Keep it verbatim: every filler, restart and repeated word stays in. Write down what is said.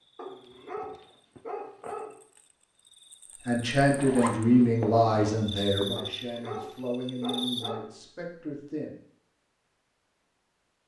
Enchanted and dreaming lies in there by Shannon's flowing in the moonlight, spectre thin.